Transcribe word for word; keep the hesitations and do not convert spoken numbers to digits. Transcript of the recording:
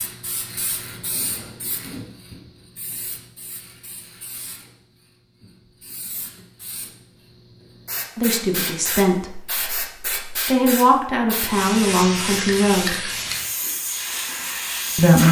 Their stupidly spent. They had walked out of town along a country road. That